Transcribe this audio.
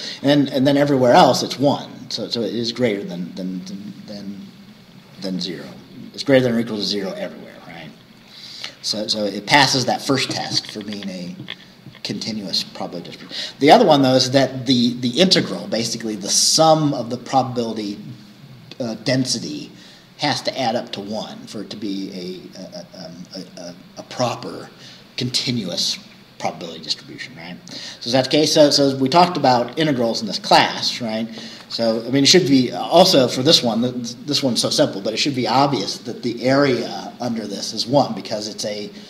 And then everywhere else it's 1. So it is greater than 0. It's greater than or equal to 0 everywhere, right? So it passes that first test for being a continuous probability distribution. The other one, though, is that the integral, basically the sum of the probability density, has to add up to 1 for it to be a proper continuous probability distribution, right? So that's the case. So we talked about integrals in this class, right? So, I mean, it should be also for this one, this one's so simple, but it should be obvious that the area under this is 1 because it's a